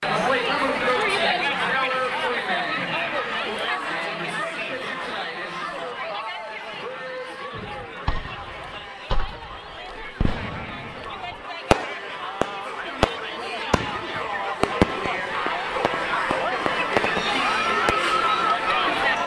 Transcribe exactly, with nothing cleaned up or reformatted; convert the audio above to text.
(no speech)